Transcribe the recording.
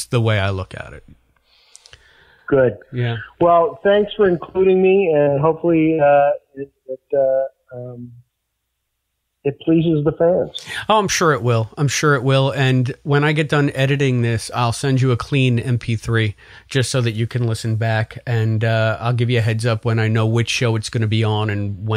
the way I look at it. Good. Yeah. Well, thanks for including me, and hopefully it pleases the fans. Oh, I'm sure it will. I'm sure it will. And when I get done editing this, I'll send you a clean MP3 just so that you can listen back. And I'll give you a heads up when I know which show it's going to be on and when.